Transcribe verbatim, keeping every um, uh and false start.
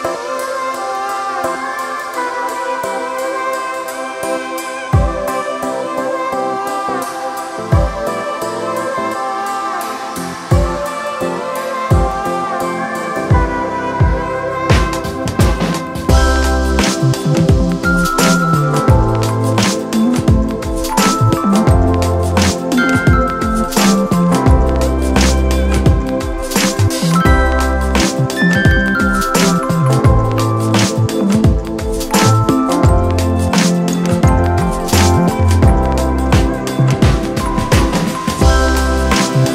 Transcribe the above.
(no speech)